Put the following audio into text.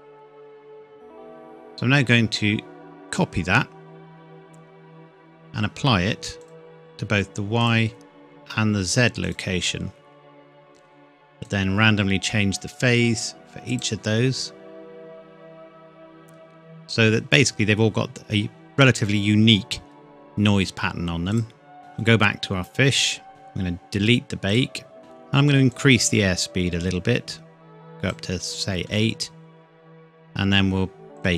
So I'm now going to copy that and apply it to both the Y and the Z location. But then randomly change the phase for each of those, so that basically they've all got a relatively unique noise pattern on them. We'll go back to our fish. I'm going to delete the bake. I'm going to increase the airspeed a little bit, go up to say 8, and then we'll bake